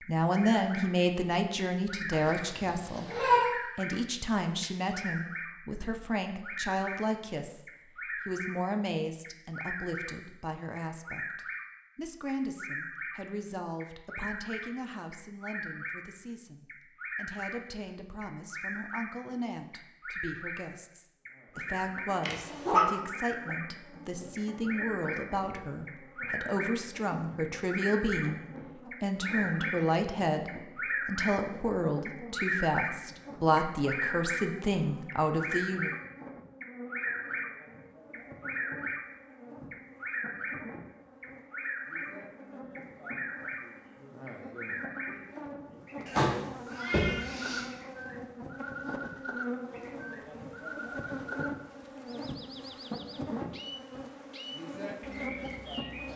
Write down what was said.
Now and then he made the night journey to Darreuch Castle, and each time she met him with her frank, childlike kiss, he was more amazed and uplifted by her aspect. Miss Grandison had resolved upon taking a house in London for the season, and had obtained a promise from her uncle and aunt to be her guests. The fact was that the excitement of the seething world about her had overstrung her trivial being and turned her light head until it whirled too fast to blot the accursed thing out of the universe.